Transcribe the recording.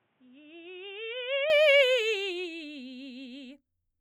(no speech)